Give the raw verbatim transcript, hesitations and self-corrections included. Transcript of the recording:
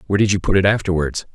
Where did you put it afterwards?